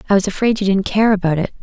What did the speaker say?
I was afraid you didn't care about it.